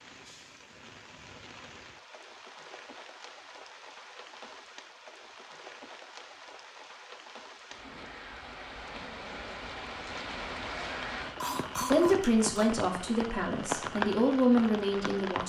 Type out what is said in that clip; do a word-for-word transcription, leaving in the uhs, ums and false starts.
Then the prince went off to the palace, and the old woman remained in the water.